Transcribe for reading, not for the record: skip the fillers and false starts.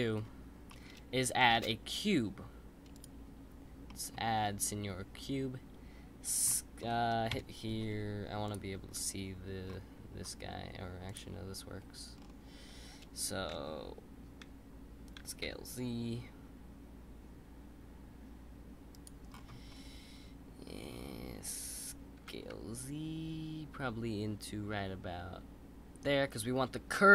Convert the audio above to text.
do is add a cube. Let's add Senor Cube. Hit here. I want to be able to see this guy, or actually no, this works. So scale Z, scale Z probably into right about there, because we want the curve